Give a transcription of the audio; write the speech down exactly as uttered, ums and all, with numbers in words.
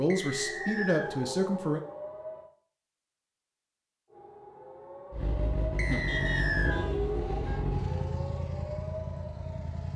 Rolls were speeded up to a circumference.